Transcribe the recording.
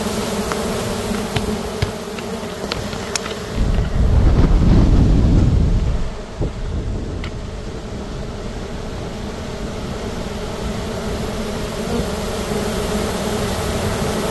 (no speech)